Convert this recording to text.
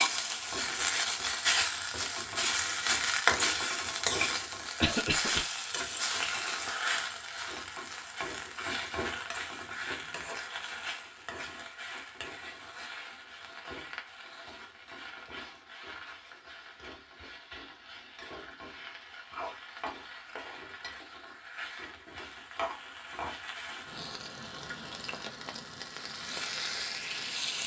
(no speech)